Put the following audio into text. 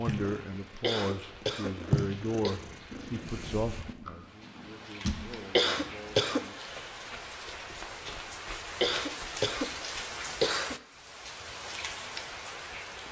wonder and applause to his very door. He puts off